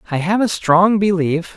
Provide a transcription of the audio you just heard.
I have a strong belief